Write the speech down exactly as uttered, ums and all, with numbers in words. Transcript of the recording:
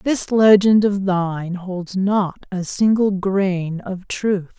This legend of thine holds not a single grain of truth.